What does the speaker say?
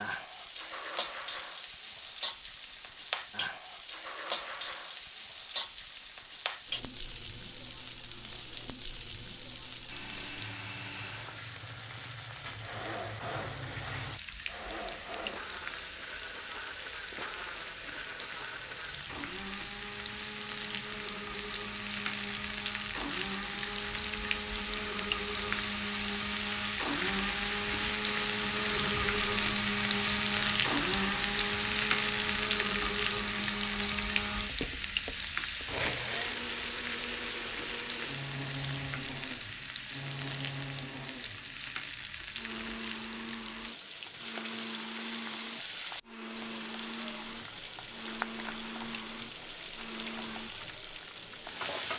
(no speech)